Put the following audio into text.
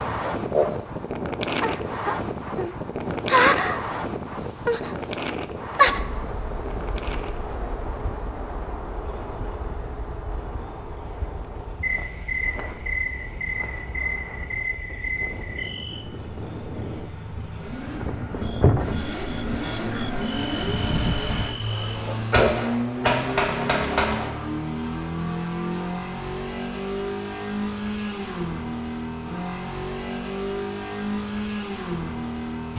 (no speech)